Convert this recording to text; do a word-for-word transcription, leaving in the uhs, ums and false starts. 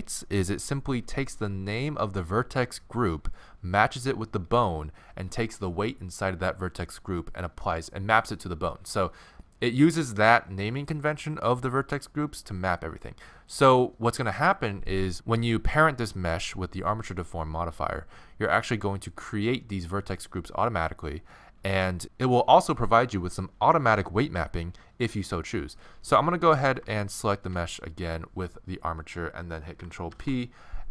is it simply takes the name of the vertex group, matches it with the bone, and takes the weight inside of that vertex group and applies and maps it to the bone. So it uses that naming convention of the vertex groups to map everything. So what's going to happen is when you parent this mesh with the armature deform modifier, you're actually going to create these vertex groups automatically, and it will also provide you with some automatic weight mapping if you so choose. So I'm going to go ahead and select the mesh again with the armature and then hit Control P.